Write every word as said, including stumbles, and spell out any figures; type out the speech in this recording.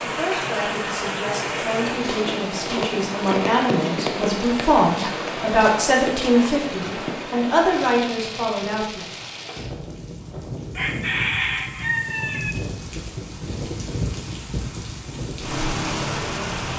First rapid to suggest transmutation of species among animals was Buffon, about seventeen fifty, and other writers followed after him.